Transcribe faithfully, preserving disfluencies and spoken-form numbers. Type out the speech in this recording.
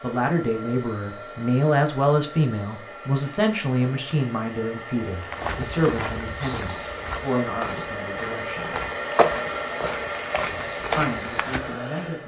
The latter-day laborer, male as well as female, was essentially a machine minder and feeder, the servant and attendant, or an artist under direction. Finally, we can never